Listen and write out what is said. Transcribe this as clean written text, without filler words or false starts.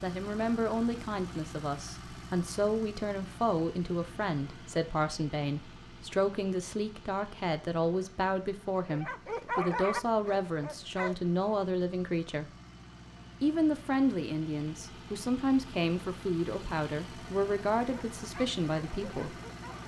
Let him remember only kindness of us, and so we turn a foe into a friend, said Parson Bain, stroking the sleek dark head that always bowed before him, with a docile reverence shown to no other living creature. Even the friendly Indians, who sometimes came for food or powder, were regarded with suspicion by the people.